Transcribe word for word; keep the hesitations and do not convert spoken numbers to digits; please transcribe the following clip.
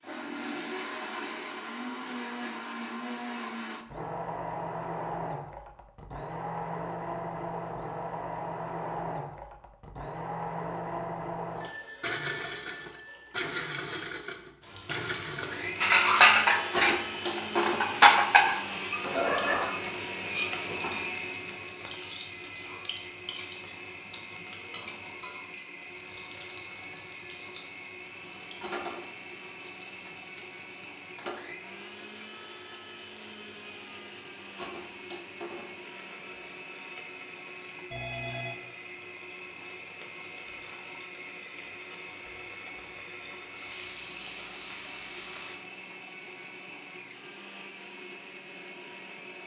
(no speech)